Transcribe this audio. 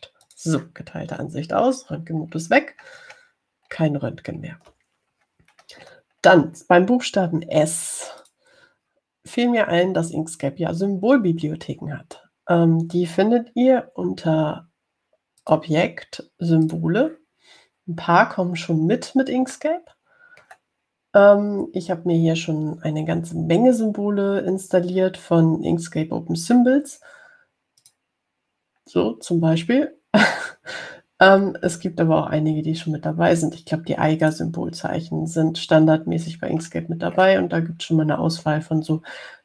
So, geteilte Ansicht aus, Röntgenmodus weg, kein Röntgen mehr. Dann beim Buchstaben S fiel mir ein, dass Inkscape ja Symbolbibliotheken hat. Die findet ihr unter Objekt, Symbole. Ein paar kommen schon mit Inkscape. Ich habe mir hier schon eine ganze Menge Symbole installiert von Inkscape Open Symbols. So zum Beispiel. Es gibt aber auch einige, die schon mit dabei sind. Ich glaube, die Eiger-Symbolzeichen sind standardmäßig bei Inkscape mit dabei und da gibt es schon mal eine Auswahl von so